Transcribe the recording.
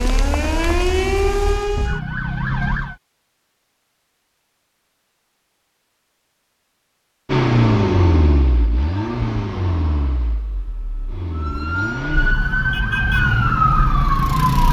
(no speech)